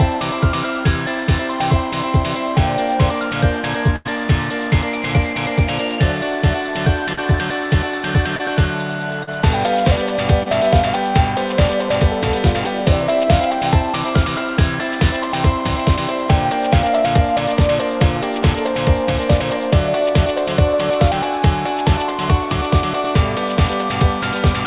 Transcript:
(no speech)